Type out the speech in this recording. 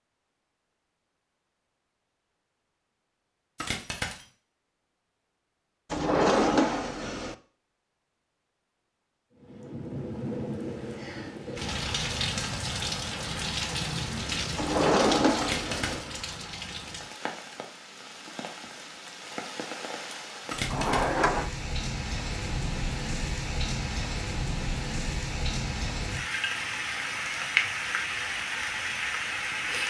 (no speech)